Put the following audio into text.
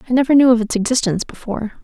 I never knew of its existence before.